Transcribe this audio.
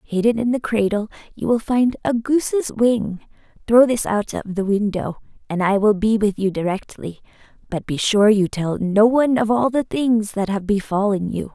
Hidden in the cradle, you will find a goose's wing. Throw this out of the window, and I will be with you directly. But be sure you tell no one of all the things that have befallen you."